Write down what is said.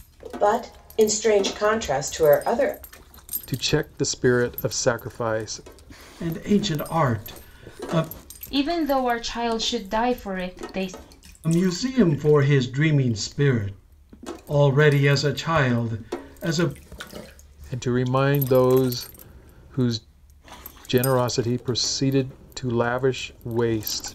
But, in strange contrast to our other... To check the spirit of sacrifice and ancient art. Even though our child should die for it, they... A museum for his dreaming spirit. Already as a child, And to remind those whose generosity proceeded to lavish waste